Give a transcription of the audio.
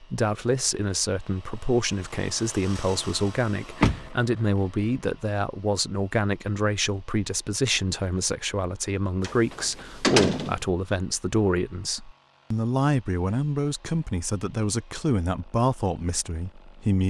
Doubtless, in a certain proportion of cases, the impulse was organic, and it may well be that there was an organic and racial predisposition to homosexuality among the Greeks, or, at all events, the Dorians. In the library, when Ambrose Company said that there was a clue in that Barthorpe mystery, he mused.